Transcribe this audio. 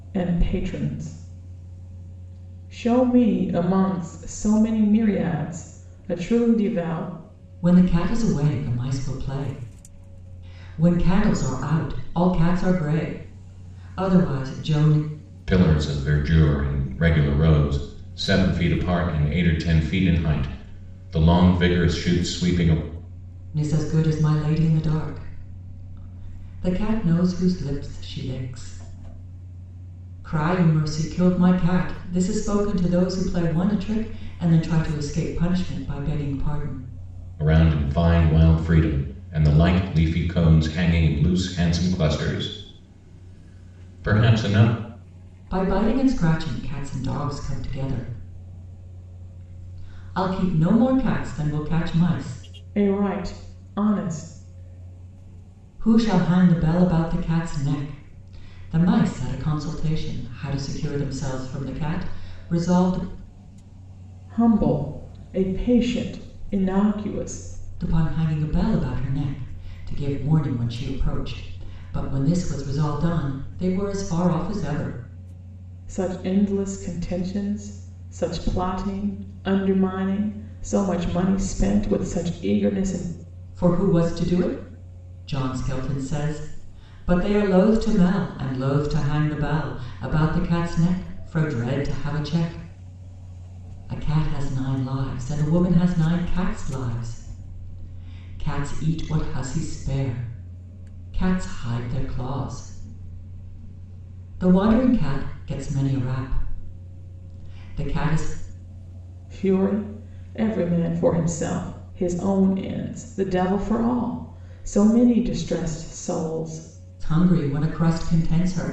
and patrons. Show me amongst so many myriads a truly devout. When the cat is away, the mice will play. When candles are out, all cats are gray. Otherwise, Joan. Pillars of verdure in regular rows, 7 feet apart and 8 or 10 feet in height. The long, vigorous shoots sweeping is as good as my lady in the dark. The cat knows whose lips she licks. Cry, you mercy, killed my cat. This is spoken to those who play one a trick and then try to escape punishment by begging pardon. Around in fine, wild freedom, and the light, leafy cones hanging in loose, handsome clusters. Perhaps enough. By biting and scratching, cats and dogs come together. I'll keep no more cats than will catch mice. A right, honest. Who shall hang the bell about the cat's neck? The mice at a consultation, how to secure themselves from the cat, resolved humble, a patient, innocuous, upon hanging a bell about her neck, to give warning when she approached. But when this was resolved on, they were as far off as ever. Such endless contentions, such plotting, undermining, so much money spent with such eagerness and... For who was to do it? John Skelton says. But they are loath to mell, and loath to hang the bell about the cat's neck, for dread to have a check. A cat has 9 lives, and a woman has 9 cats' lives. Cats eat what hussies spare. Cats hide their claws. The wandering cat gets many a rap. The cat is fury, every man for himself, his own ends, the devil for all. So many distressed souls. Hungry when a crust contents her.